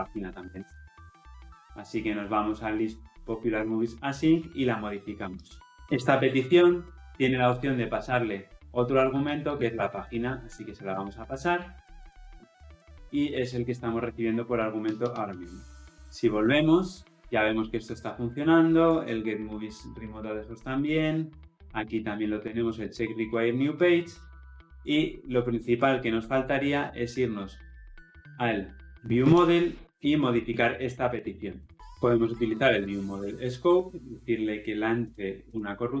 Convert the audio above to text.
página también. Así que nos vamos a List Popular Movies Async y la modificamos. Esta petición tiene la opción de pasarle otro argumento que es la página, así que se la vamos a pasar y es el que estamos recibiendo por argumento ahora mismo. Si volvemos, ya vemos que esto está funcionando, el Get Movies Remote Address también, aquí también lo tenemos, el Check Require New Page, y lo principal que nos faltaría es irnos al View Model y modificar esta petición. Podemos utilizar el View Model Scope, decirle que lance una corrupción